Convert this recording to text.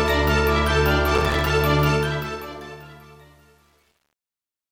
(no speech)